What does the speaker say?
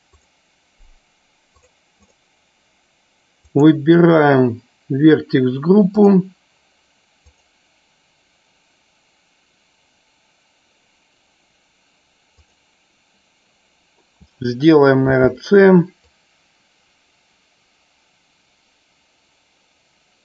Выбираем Vertex группу. Сделаем, наверное, C.